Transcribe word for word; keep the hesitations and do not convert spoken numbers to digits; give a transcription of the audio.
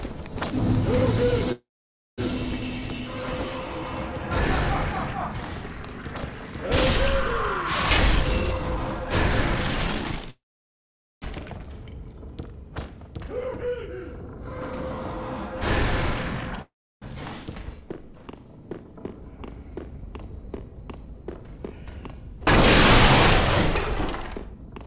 (no speech)